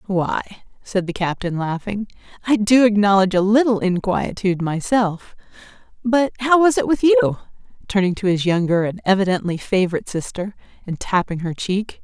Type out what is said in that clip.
"Why," said the captain, laughing, "I do acknowledge a little inquietude myself. But how was it with you?" turning to his younger and evidently favorite sister, and tapping her cheek.